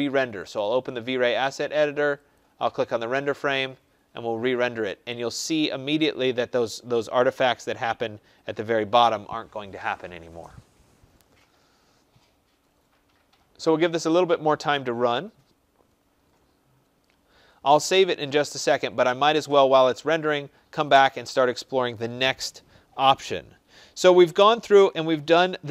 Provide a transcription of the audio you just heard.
re-render. So I'll open the V-Ray asset editor, I'll click on the render frame, and we'll re-render it. And you'll see immediately that those artifacts that happen at the very bottom aren't going to happen anymore. So we'll give this a little bit more time to run. I'll save it in just a second, but I might as well, while it's rendering, come back and start exploring the next option. So we've gone through and we've done